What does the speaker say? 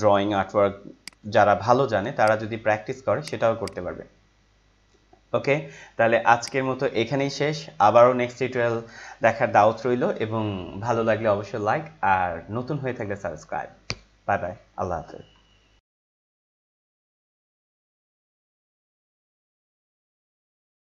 Drawing artwork যারা ভালো জানে তারা যদি প্র্যাকটিস করে সেটাও করতে পারবে। ওকে, তাহলে আজকের মতো এখানেই শেষ। আবারও নেক্সট টিউটোরিয়াল দেখার দাওয়াত রইল, এবং ভালো লাগলে অবশ্যই লাইক, আর নতুন হয়ে থাকলে সাবস্ক্রাইব। বাই বাই, আল্লাহ হাফেজ।